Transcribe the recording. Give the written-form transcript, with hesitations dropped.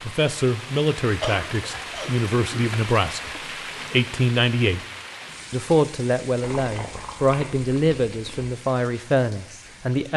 Professor, Military Tactics, University of Nebraska, 1898. Could afford to let well alone, for I had been delivered as from the fiery furnace, and the